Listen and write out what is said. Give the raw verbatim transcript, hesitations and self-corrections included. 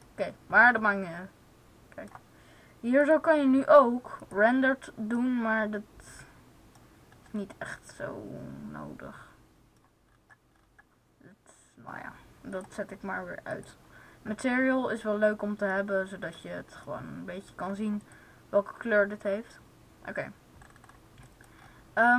Oké, okay, maar dat maakt niet uit. Kijk. Hier zo kan je nu ook rendered doen, maar dat is niet echt zo nodig. Dat, nou ja, dat zet ik maar weer uit. Material is wel leuk om te hebben, zodat je het gewoon een beetje kan zien welke kleur dit heeft. Oké. Okay. Um,